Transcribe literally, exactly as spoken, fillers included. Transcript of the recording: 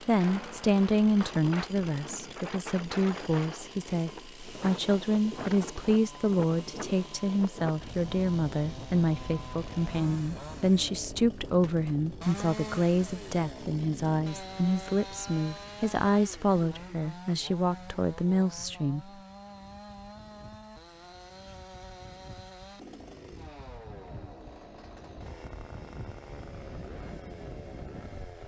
Then, standing and turning to the rest, with a subdued voice, he said, "My children, it has pleased the Lord to take to himself your dear mother and my faithful companion." Then she stooped over him, and saw the glaze of death in his eyes, and his lips moved. His eyes followed her as she walked toward the mill stream.